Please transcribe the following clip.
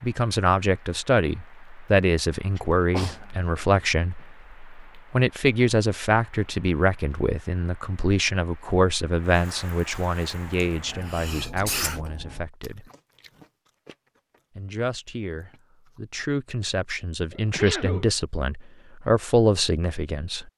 becomes an object of study, that is, of inquiry and reflection, when it figures as a factor to be reckoned with in the completion of a course of events in which one is engaged and by whose outcome one is affected. And just here, the true conceptions of interest and discipline are full of significance.